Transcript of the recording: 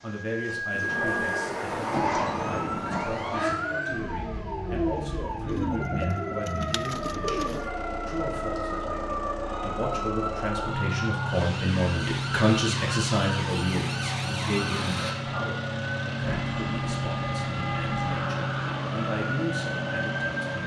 on the various idle pretexts artillery, and also of critical men who had been given commission, true or false as may be, to watch over the transportation of corn in Normandy. Conscious exercise of obedience was gave them their power, practical response, and nature, and by doing so,